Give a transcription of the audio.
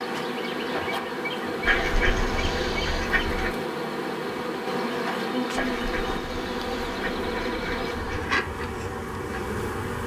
(no speech)